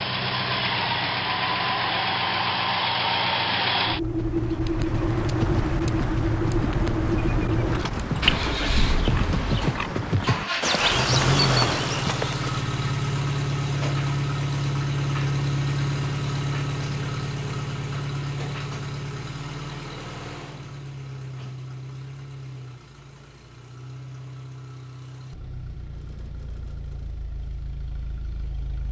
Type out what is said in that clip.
(no speech)